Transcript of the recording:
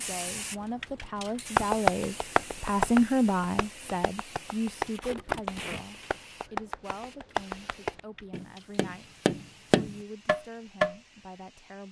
day, one of the palace valets, passing her by, said, "You stupid peasant girl, it is well the king takes opium every night, or you would disturb him by that terrible